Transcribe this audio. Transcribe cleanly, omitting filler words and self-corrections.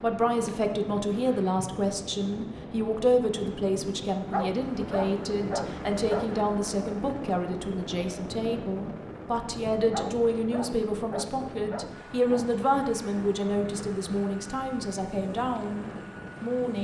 But Bryce affected not to hear the last question. He walked over to the place which Campany had indicated, and taking down the second book, carried it to an adjacent table. But, he added, drawing a newspaper from his pocket, here is an advertisement which I noticed in this morning's Times as I came down. Morning.